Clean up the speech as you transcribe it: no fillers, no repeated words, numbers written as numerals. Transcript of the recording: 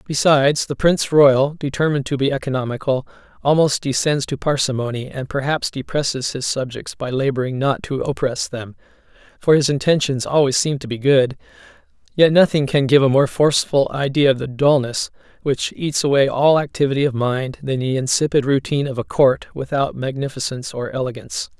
Besides, the Prince Royal, determined to be economical, almost descends to parsimony and perhaps depresses his subjects by laboring not to oppress them, for his intentions always seem to be good. Yet nothing can give a more forceful idea of the dullness which eats away all activity of mind than the insipid routine of a court without magnificence or elegance.